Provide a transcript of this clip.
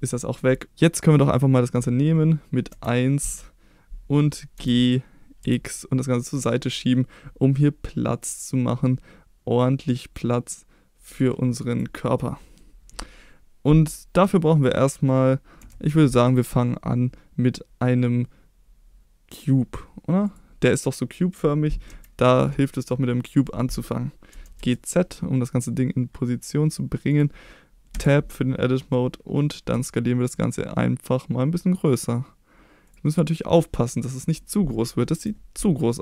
ist das auch weg. Jetzt können wir doch einfach mal das Ganze nehmen mit 1 und GX und das Ganze zur Seite schieben, um hier Platz zu machen, ordentlich Platz für unseren Körper. Und dafür brauchen wir erstmal, ich würde sagen, wir fangen an mit einem Cube, oder? Der ist doch so cubeförmig, da hilft es doch mit dem Cube anzufangen. GZ, um das ganze Ding in Position zu bringen, Tab für den Edit Mode und dann skalieren wir das Ganze einfach mal ein bisschen größer. Jetzt müssen wir natürlich aufpassen, dass es nicht zu groß wird, das sieht zu groß